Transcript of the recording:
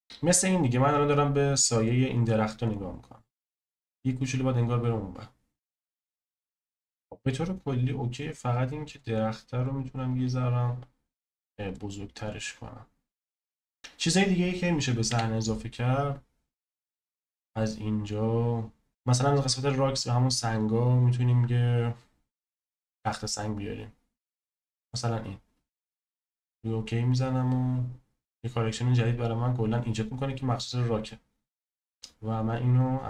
مثل این دیگه. من الان دارم به سایه این درخت رو نگاه میکنم، یه کوچولو باید انگار برم اون بر. به طور کلی اوکی، فقط این که درخت رو میتونم یه ذره بزرگترش کنم. چیزای دیگه ای که میشه به صحنه اضافه کرد از اینجا، مثلا از قسمت راکس و همون سنگا میتونیم یه تخت سنگ بیاریم، مثلا این اوکی میزنم و یه کارکشن جدید برای من کلا ایجاد میکنه که مخصوص راکه و من اینو